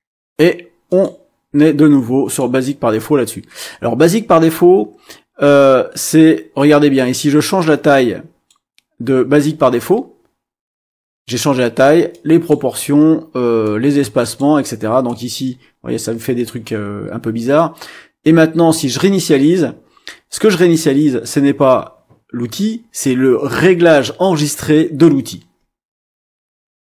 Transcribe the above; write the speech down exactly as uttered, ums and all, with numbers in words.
Et on est de nouveau sur basique par défaut là-dessus. Alors basique par défaut, euh, c'est, regardez bien, ici je change la taille de basique par défaut. J'ai changé la taille, les proportions, euh, les espacements, et cetera. Donc ici, vous voyez, ça me fait des trucs euh, un peu bizarres. Et maintenant, si je réinitialise, ce que je réinitialise, ce n'est pas l'outil, c'est le réglage enregistré de l'outil.